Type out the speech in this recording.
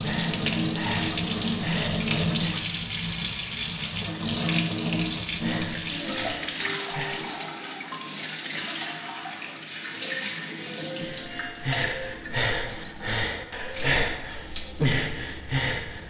(no speech)